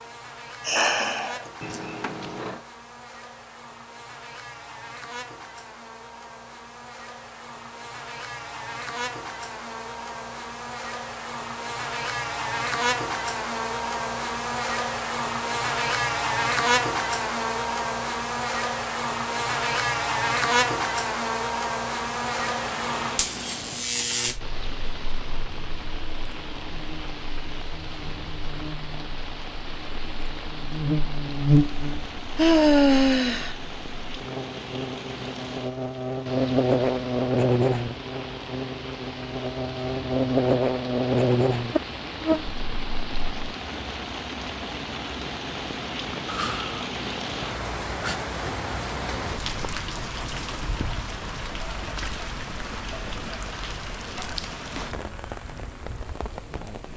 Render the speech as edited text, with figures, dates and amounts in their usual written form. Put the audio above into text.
(no speech)